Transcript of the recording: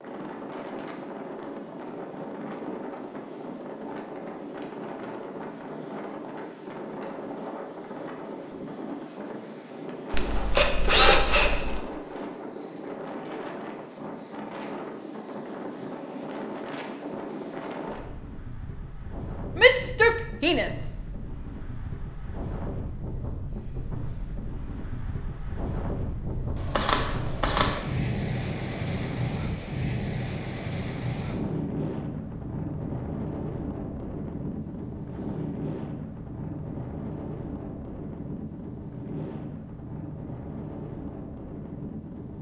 Mr. Penis!